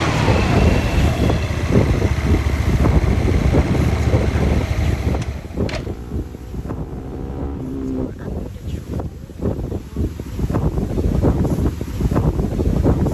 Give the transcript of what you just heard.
(no speech)